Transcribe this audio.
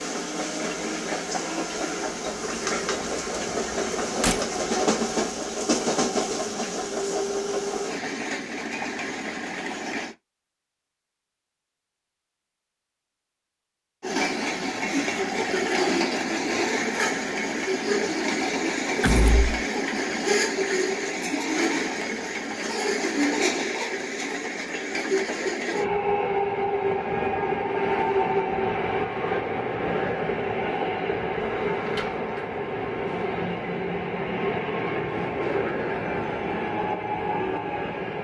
(no speech)